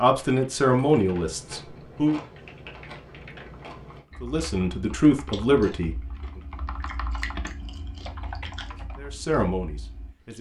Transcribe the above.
obstinate ceremonialists who listen to the truth of liberty, their ceremonies.